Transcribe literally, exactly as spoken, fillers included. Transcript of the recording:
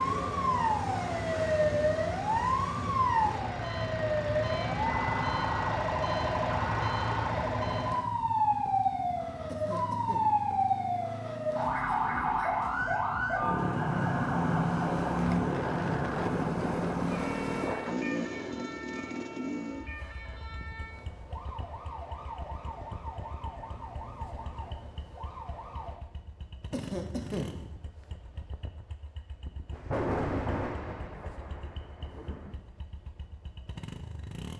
(no speech)